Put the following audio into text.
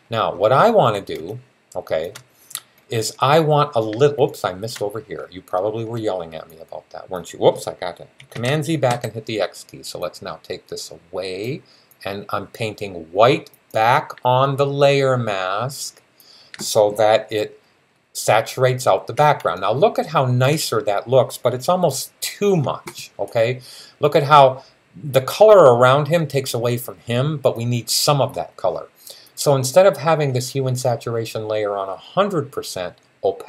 Now, what I want to do, okay, is I want a little, whoops, I missed over here. You probably were yelling at me about that, weren't you? Whoops, I got to Command Z back and hit the X key. So let's now take this away, and I'm painting white back on the layer mask so that it saturates out the background. Now look at how nicer that looks, but it's almost too much, okay? Look at how the color around him takes away from him, but we need some of that color. So instead of having this hue and saturation layer on 100% opaque,